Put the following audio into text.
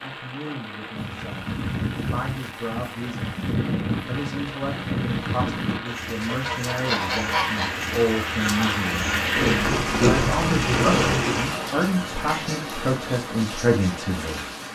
really looking for something. Find his brow pleasing, but his intellect and costume is the mercenary of the old Tunisian. But on his brother, ardent passionate protest intriguing to me.